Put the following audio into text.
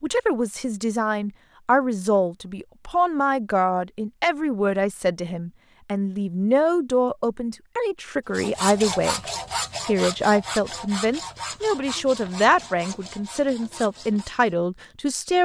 Whichever was his design, I resolved to be upon my guard in every word I said to him, and leave no door open to any trickery either way. Peerage, I felt convinced, nobody short of that rank would consider himself entitled to stare